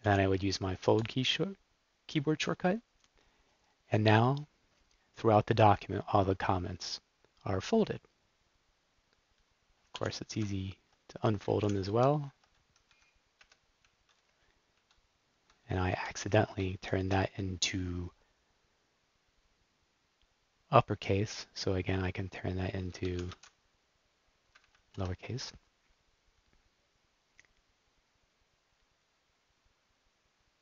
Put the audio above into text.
And I would use my fold keyboard shortcut. And now, throughout the document, all the comments are folded. Of course, it's easy to unfold them as well. And I accidentally turned that into uppercase. So again, I can turn that into lowercase.